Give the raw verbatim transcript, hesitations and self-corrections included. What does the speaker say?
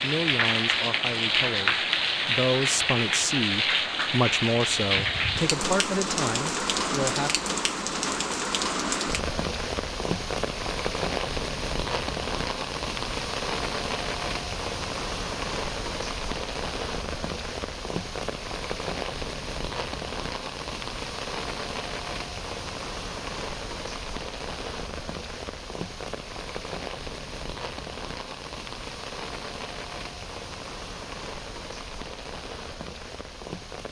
No lines are highly colored. Those spun at sea, much more so. Take a part at a time. You'll have to...